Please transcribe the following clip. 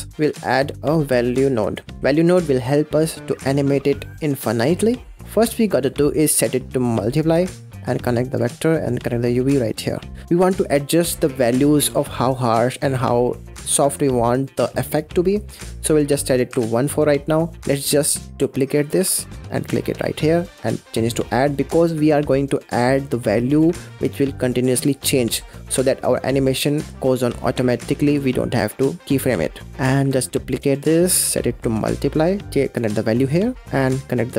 we'll add a value node. Value node will help us to animate it infinitely. First we gotta do is set it to multiply and connect the vector and connect the UV right here. We want to adjust the values of how harsh and how soft we want the effect to be. So we'll just set it to 1 for right now. Let's just duplicate this and click it right here and change it to add, because we are going to add the value which will continuously change so that our animation goes on automatically. We don't have to keyframe it. And just duplicate this, set it to multiply, connect the value here and connect the